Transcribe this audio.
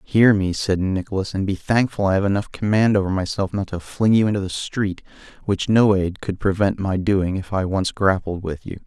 "Hear me," said Nicholas, "and be thankful I have enough command over myself not to fling you into the street, which no aid could prevent my doing if I once grappled with you.